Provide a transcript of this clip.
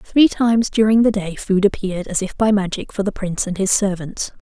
3 times during the day food appeared as if by magic for the prince and his servants.